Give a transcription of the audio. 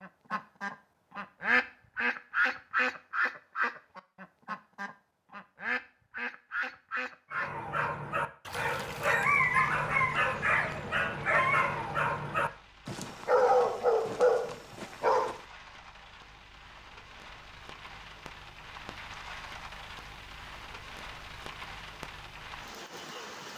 (no speech)